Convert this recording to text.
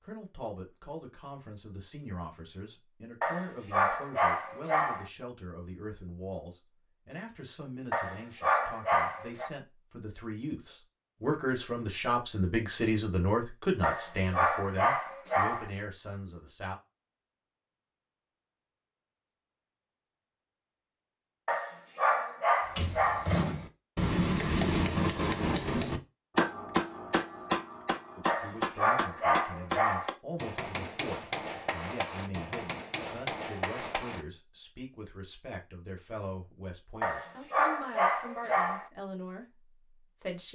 Colonel Talbot called a conference of the senior officers in a corner of the enclosure well under the shelter of the earthen walls, and after some minutes of anxious talking they sent for the three youths. Workers from the shops in the big cities of the North could not stand before them, the open-air sons of the South. Almost to the fort, and yet remain hidden. Thus did West Pointers speak with respect of their fellow West Pointers. "How 7 miles from Barton, Eleanor?" said she.